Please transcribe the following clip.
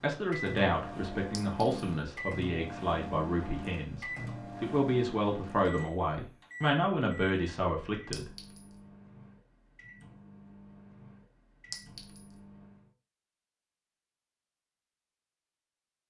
As there is a doubt respecting the wholesomeness of the eggs laid by rupee hens, it will be as well to throw them away. You may know when a bird is so afflicted.